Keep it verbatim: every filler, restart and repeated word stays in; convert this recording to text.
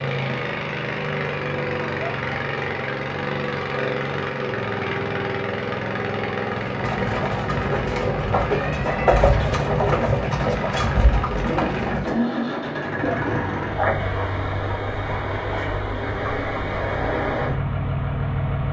(no speech)